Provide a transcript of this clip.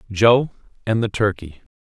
Joe and the Turkey.